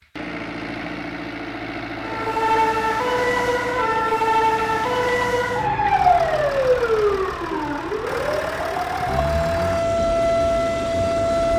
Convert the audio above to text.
(no speech)